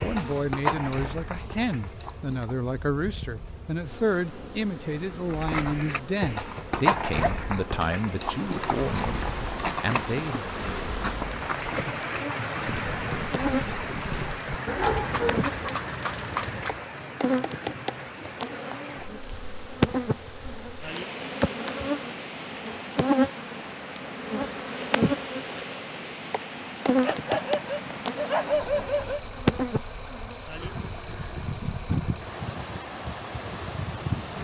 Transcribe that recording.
One boy made a noise like a hen, another like a rooster, and a third imitated a lion in his den. They came from the time that you were born, and they